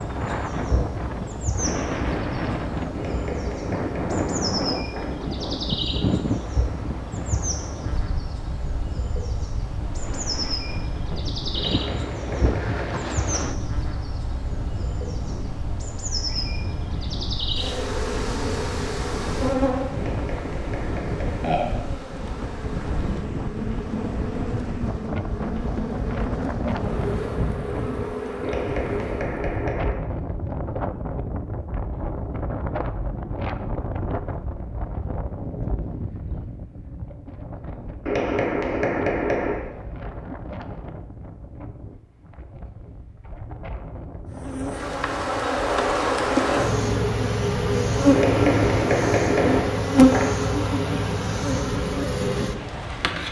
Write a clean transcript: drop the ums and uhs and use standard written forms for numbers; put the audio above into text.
(no speech)